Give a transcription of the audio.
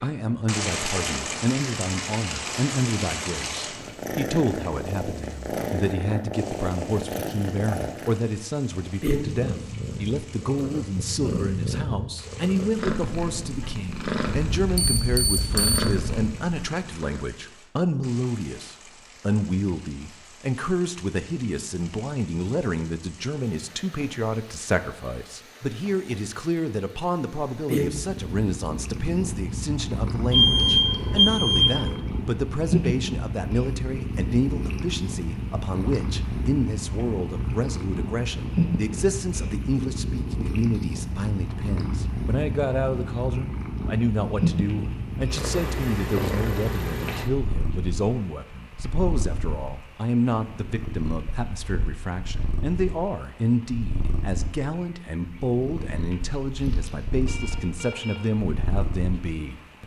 I am under thy pardon, and under thine honor, and under thy grace. He told how it happened to him, and that he had to get the brown horse for the king of Erin, or that his sons were to be put to death. He left the gold and silver in his house, and he went with the horse to the king. And German compared with French is an unattractive language, unmelodious, unwieldy, and cursed with a hideous and blinding lettering that the German is too patriotic to sacrifice. But here it is clear that upon the probability of such a renaissance depends the extension of the language. And not only that, but the preservation of that military and naval efficiency upon which, in this world of resolute aggression, the existence of the English-speaking communities finally depends. When I got out of the cauldron, I knew not what to do, and she said to me that there was no weapon that would kill him but his own weapon. Suppose, after all, I am not the victim of atmospheric refraction, and they are, indeed, as gallant and bold and intelligent as my baseless conception of them would have them be.